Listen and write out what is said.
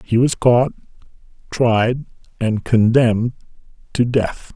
He was caught, tried, and condemned to death.